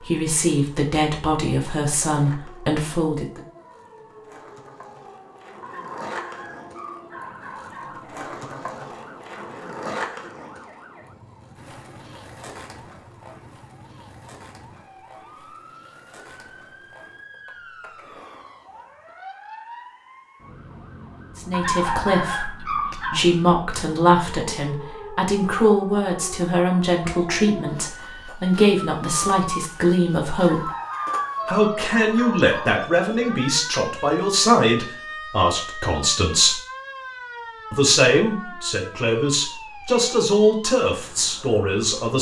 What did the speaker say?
He received the dead body of her son and folded them. Its native cliff. She mocked and laughed at him, adding cruel words to her ungentle treatment, and gave not the slightest gleam of hope. "How can you let that ravening beast trot by your side?" asked Constance. "The same," said Clovis, "just as all Turf's stories are the